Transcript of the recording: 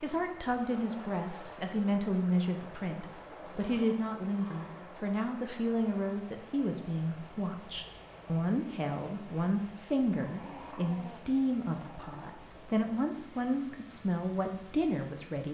His heart tugged in his breast as he mentally measured the print, but he did not linger, for now the feeling arose that he was being watched. One held one's finger in the steam of the pot, then at once one could smell what dinner was ready